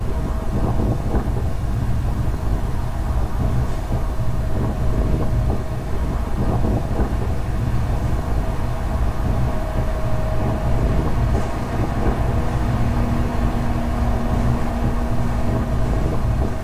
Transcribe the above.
(no speech)